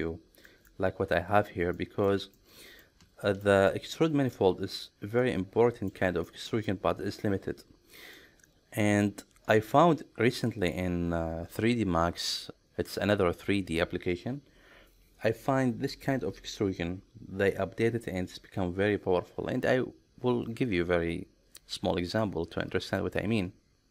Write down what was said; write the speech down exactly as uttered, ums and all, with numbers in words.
like what I have here, because uh, the extrude manifold is a very important kind of extrusion, but it's limited. And I found recently in uh, three D Max, it's another three D application, I find this kind of extrusion, they update it and it's become very powerful, and I will give you a very small example to understand what I mean.